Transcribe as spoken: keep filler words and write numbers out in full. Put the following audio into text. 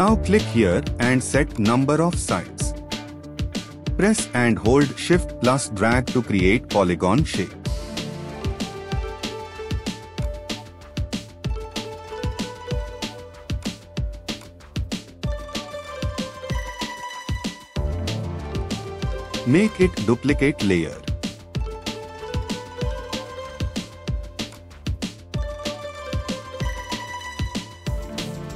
Now click here and set number of sides. Press and hold Shift plus drag to create polygon shape. Make it duplicate layer.